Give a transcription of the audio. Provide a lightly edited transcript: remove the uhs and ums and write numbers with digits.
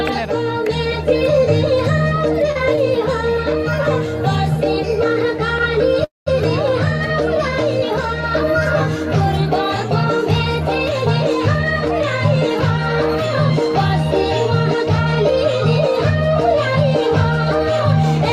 (no speech)